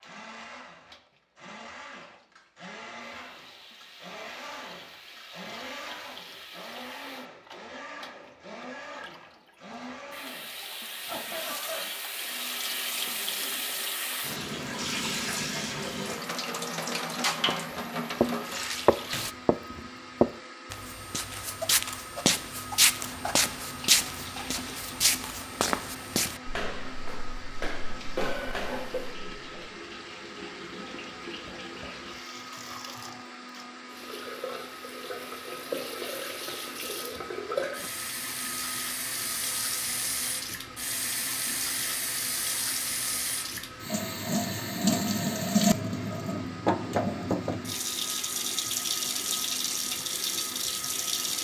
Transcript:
(no speech)